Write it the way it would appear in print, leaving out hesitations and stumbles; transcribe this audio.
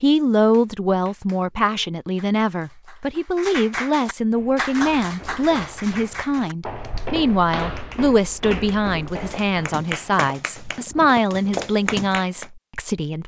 He loathed wealth more passionately than ever, but he believed less in the working man, less in his kind. Meanwhile, Louis stood behind with his hands on his sides, a smile in his blinking eyes, and